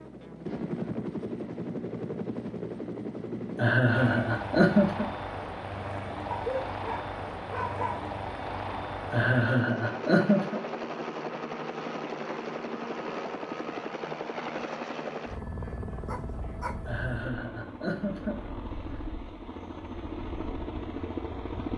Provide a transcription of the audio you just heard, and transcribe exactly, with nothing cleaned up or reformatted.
(no speech)